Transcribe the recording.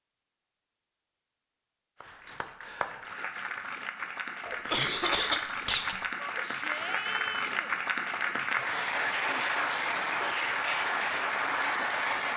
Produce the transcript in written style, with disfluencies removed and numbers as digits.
(no speech)